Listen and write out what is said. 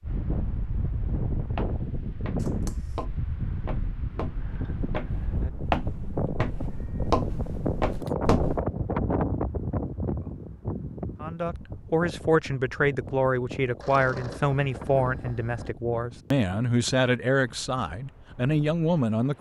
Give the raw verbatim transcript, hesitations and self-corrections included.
Or his fortune betrayed the glory which he had acquired in so many foreign and domestic wars. Man who sat at Eric's side, and a young woman on the